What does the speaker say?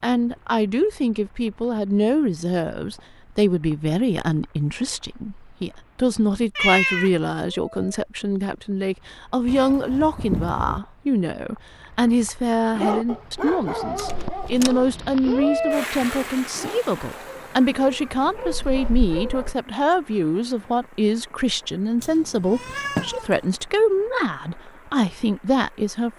And I do think if people had no reserves, they would be very uninteresting here. Does not it quite realise your conception, Captain Lake, of young Lochinvar, you know, and his fair Helen nonsense, in the most unreasonable temper conceivable? And because she can't persuade me to accept her views of what is Christian and sensible, she threatens to go mad. I think that is her